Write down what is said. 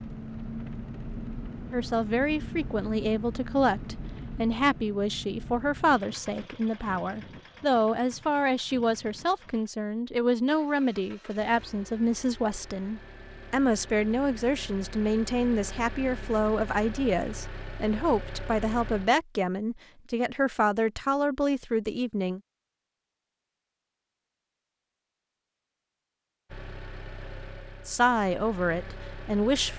herself very frequently able to collect, and happy was she for her father's sake in the power, though, as far as she was herself concerned, it was no remedy for the absence of Mrs. Weston. Emma spared no exertions to maintain this happier flow of ideas, and hoped, by the help of backgammon, to get her father tolerably through the evening. Sigh over it, and wish